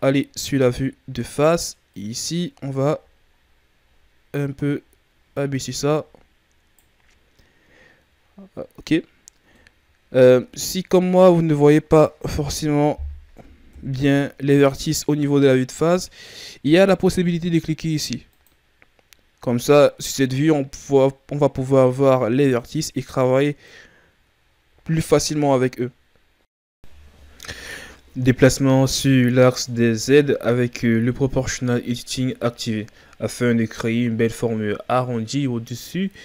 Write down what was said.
Allez, celui-là vu de face. Et ici, on va un peu abaisser ça. Ok. Si comme moi, vous ne voyez pas forcément bien les vertices au niveau de la vue de face, il y a la possibilité de cliquer ici. Comme ça, sur cette vue, on va pouvoir voir les vertices et travailler plus facilement avec eux. Déplacement sur l'axe des Z avec le Proportional Editing activé afin de créer une belle forme arrondie au-dessus